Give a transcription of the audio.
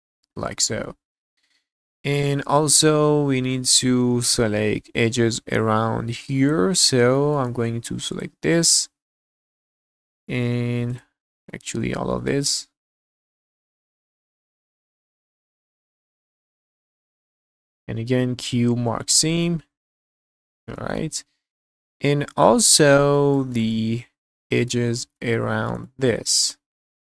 like so. And also we need to select edges around here, so I'm going to select this and actually all of this. And again, Q mark seam. All right, and also the edges around this.